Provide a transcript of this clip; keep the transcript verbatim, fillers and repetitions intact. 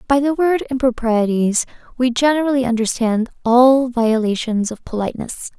By the word improprieties, we generally understand all violations of politeness.